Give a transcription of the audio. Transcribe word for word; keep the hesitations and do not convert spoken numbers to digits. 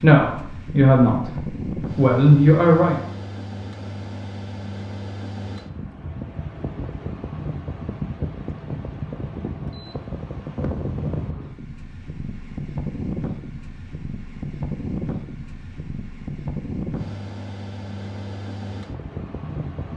No, you have not. Well, you are right.